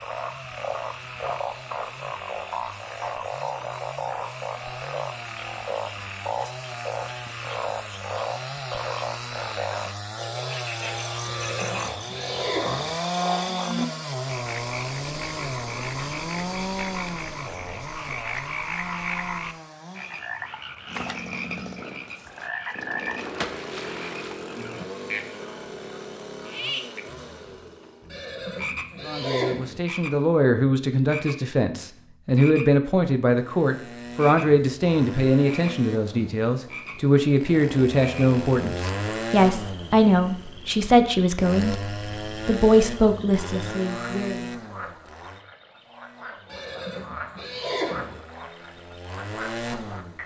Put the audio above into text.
Andre was stationing the lawyer who was to conduct his defense, and who had been appointed by the court, for Andre disdained to pay any attention to those details, to which he appeared to attach no importance. Yes, I know. She said she was going. The boy spoke listlessly, wearily.